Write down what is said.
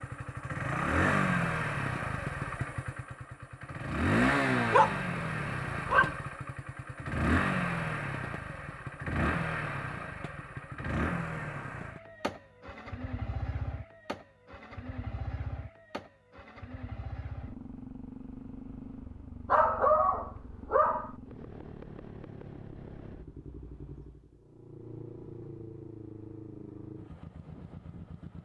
(no speech)